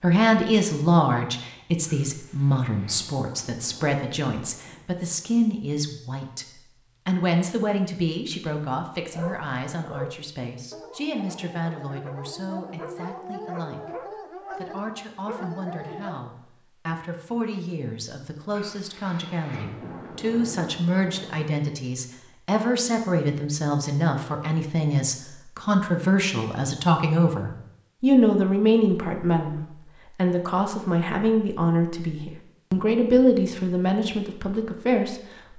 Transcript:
Her hand is large. It's these modern sports that spread the joints. But the skin is white. "And when's the wedding to be?" she broke off, fixing her eyes on Archer's face. She and Mr. van der Luyden were so exactly alike that Archer often wondered how, after 40 years of the closest conjugality, two such merged identities ever separated themselves enough for anything as controversial as a talking over. "You know the remaining part, madam, and the cause of my having the honour to be here. Great abilities for the management of public affairs